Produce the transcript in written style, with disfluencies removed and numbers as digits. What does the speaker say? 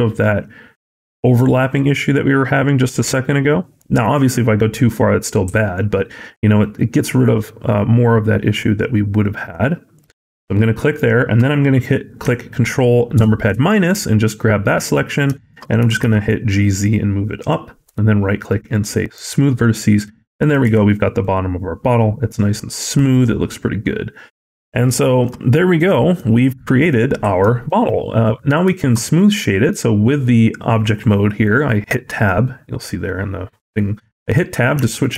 of that overlapping issue that we were having just a second ago. Now, obviously, if I go too far, it's still bad, but you know, it gets rid of more of that issue that we would have had. I'm going to click there, and then I'm going to click Control number pad minus and just grab that selection, and I'm just going to hit GZ and move it up, and then right click and say Smooth Vertices, and there we go. We've got the bottom of our bottle. It's nice and smooth. It looks pretty good. And so there we go. We've created our bottle. Now we can smooth shade it. So with the object mode here, I hit tab. You'll see there in the thing. I hit tab to switch